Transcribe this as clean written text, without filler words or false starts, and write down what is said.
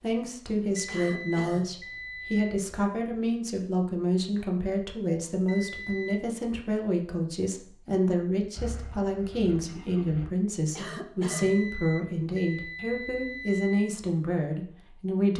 Thanks to his great knowledge, he had discovered a means of locomotion compared to which the most magnificent railway coaches and the richest palanquins of Indian princes would seem poor indeed. Caribou is an eastern bird, and we